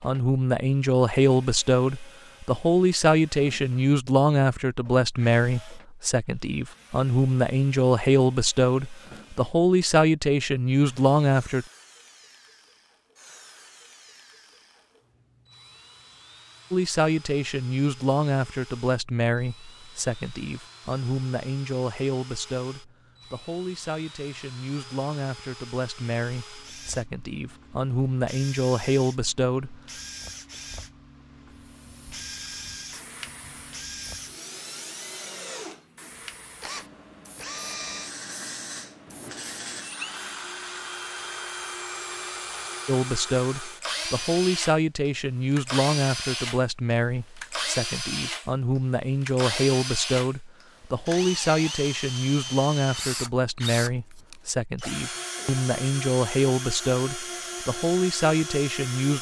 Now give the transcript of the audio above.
on whom the angel hail bestowed, the holy salutation used long after to blessed Mary, second Eve, on whom the angel hail bestowed, the holy salutation used long after. Holy salutation used long after to blessed Mary, second Eve, on whom the angel hail bestowed, the holy salutation used long after to blessed Mary, second Eve, on whom the angel hail bestowed. Bestowed, the holy salutation used long after to blessed Mary, second Eve, on whom the angel hail bestowed, the holy salutation used long after to blessed Mary, second Eve, whom the angel hail bestowed, the holy salutation used